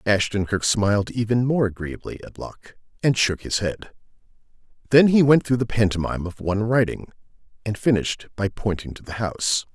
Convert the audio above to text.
Ashton-Kirk smiled even more agreeably at Locke and shook his head. Then he went through the pantomime of one writing and finished by pointing to the house.